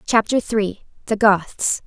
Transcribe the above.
Chapter 3. The Goths.